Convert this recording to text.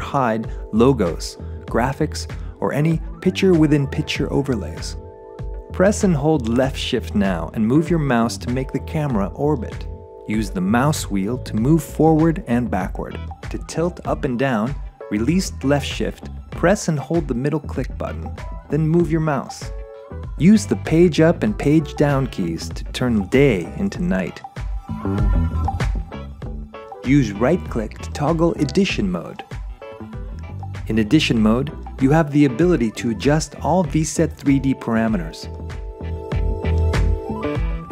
hide logos, graphics, or any picture-within-picture overlays. Press and hold left shift now and move your mouse to make the camera orbit. Use the mouse wheel to move forward and backward. To tilt up and down, release left shift, press and hold the middle click button, then move your mouse. Use the page up and page down keys to turn day into night. Use right-click to toggle edition mode. In edition mode, you have the ability to adjust all VSET 3D parameters.